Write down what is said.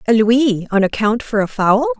A louis on account for a fowl?